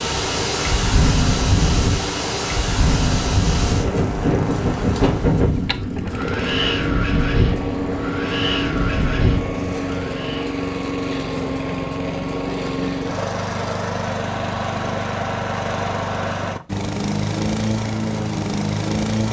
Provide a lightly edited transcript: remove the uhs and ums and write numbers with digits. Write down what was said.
(no speech)